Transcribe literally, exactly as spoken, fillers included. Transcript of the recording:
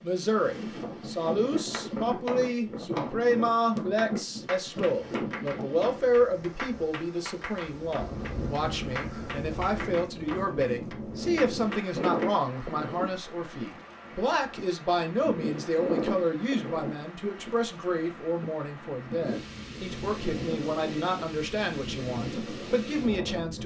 Missouri. Salus populi suprema lex esto. Let the welfare of the people be the supreme law. Watch me, and if I fail to do your bidding, see if something is not wrong with my harness or feet. Black is by no means the only color used by men to express grief or mourning for the dead. Eat or kick me when I do not understand what you want, but give me a chance to